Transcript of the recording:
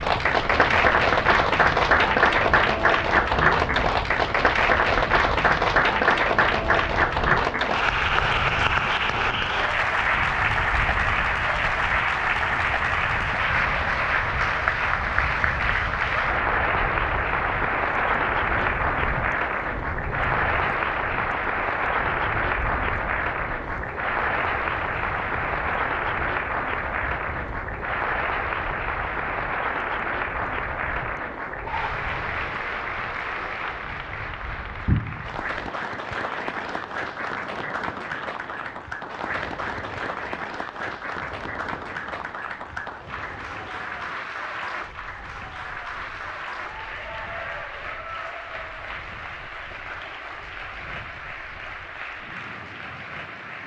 (no speech)